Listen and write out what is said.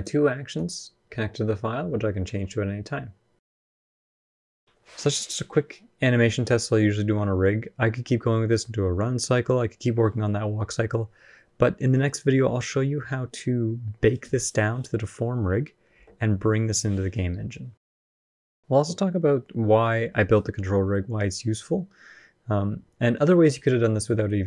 2 actions connected to the file, which I can change to at any time. So that's just a quick animation test I usually do on a rig. I could keep going with this into a run cycle. I could keep working on that walk cycle. But in the next video, I'll show you how to bake this down to the deform rig and bring this into the game engine. We'll also talk about why I built the control rig, why it's useful, and other ways you could have done this without even